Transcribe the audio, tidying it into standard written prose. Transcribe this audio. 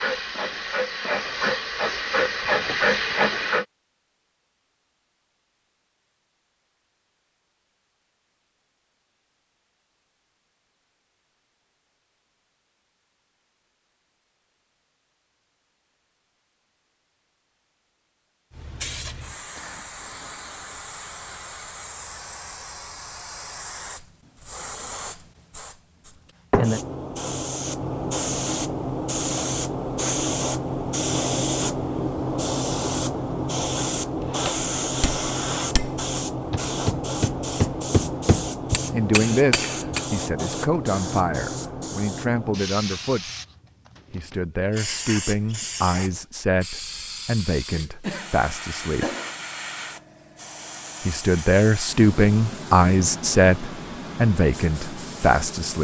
And then in doing this, he set his coat on fire. When he trampled it underfoot, he stood there, stooping, eyes set and vacant, fast asleep. He stood there, stooping, eyes set and vacant, fast asleep.